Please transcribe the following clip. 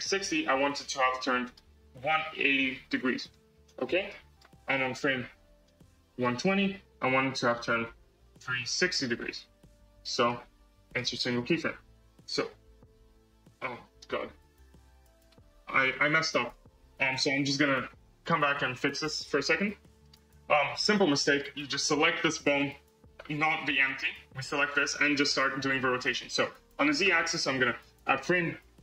60, I want it to have turned 180 degrees, okay? And on frame 120, I want it to have turned 360 degrees. So insert single keyframe. So, oh God, I messed up. So I'm just gonna come back and fix this for a second. Simple mistake, you just select this bone, not the empty. We select this and just start doing the rotation. So on the Z-axis, I'm gonna, at frame